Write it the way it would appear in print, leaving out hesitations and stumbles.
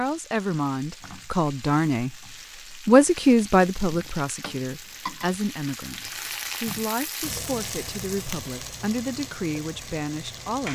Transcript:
Charles Evrémonde, called Darnay, was accused by the public prosecutor as an emigrant whose life was forfeit to the Republic under the decree which banished all